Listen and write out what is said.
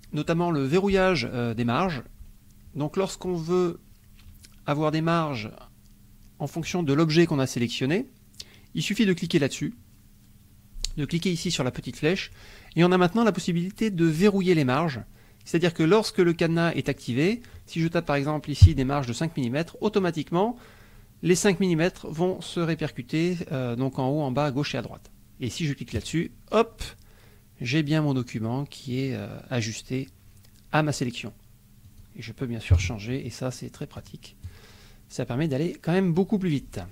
notamment le verrouillage des marges. Donc lorsqu'on veut avoir des marges en fonction de l'objet qu'on a sélectionné, il suffit de cliquer là-dessus, de cliquer ici sur la petite flèche, et on a maintenant la possibilité de verrouiller les marges. C'est-à-dire que lorsque le cadenas est activé, si je tape par exemple ici des marges de 5 mm, automatiquement les 5 mm vont se répercuter donc en haut, en bas, à gauche et à droite. Et si je clique là-dessus, hop, j'ai bien mon document qui est ajusté à ma sélection. Et je peux bien sûr changer, et ça c'est très pratique. Ça permet d'aller quand même beaucoup plus vite.